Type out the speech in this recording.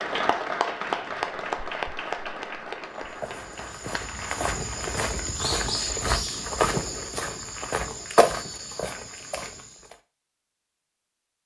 (no speech)